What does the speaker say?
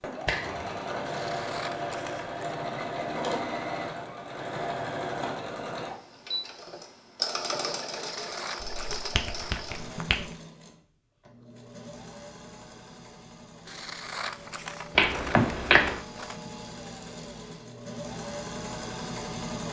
(no speech)